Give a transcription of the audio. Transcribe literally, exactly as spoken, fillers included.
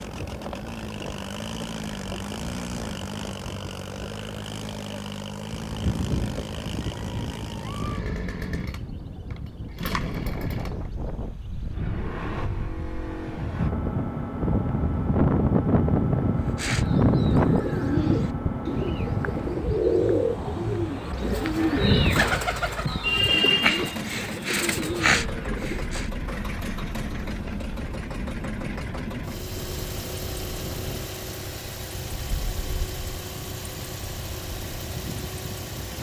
(no speech)